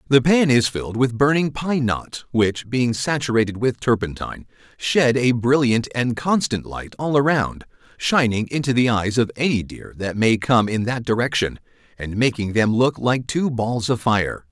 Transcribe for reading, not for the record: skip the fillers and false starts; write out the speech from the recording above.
The pan is filled with burning pine knots, which, being saturated with turpentine, shed a brilliant and constant light all around, shining into the eyes of any deer that may come in that direction, and making them look like 2 balls of fire.